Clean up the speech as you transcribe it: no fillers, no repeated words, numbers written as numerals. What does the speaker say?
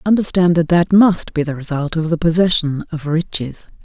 understand that that must be the result of the possession of riches.